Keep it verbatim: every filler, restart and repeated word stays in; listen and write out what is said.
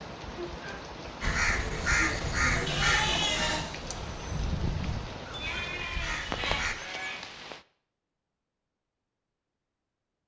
(no speech)